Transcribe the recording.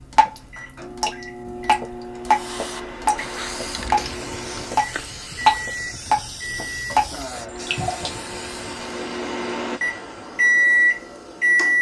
(no speech)